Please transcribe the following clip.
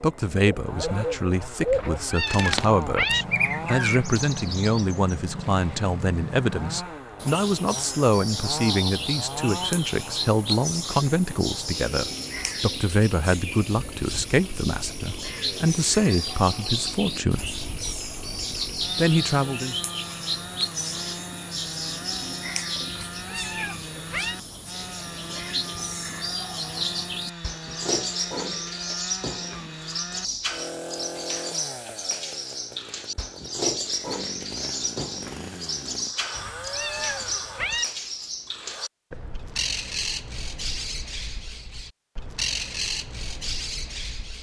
Dr. Weber was naturally thick with Sir Thomas Hawerburch, as representing the only one of his clientele then in evidence, and I was not slow in perceiving that these two eccentrics held long conventicles together. Dr. Weber had the good luck to escape the massacre, and to save part of his fortune. Then he travelled in...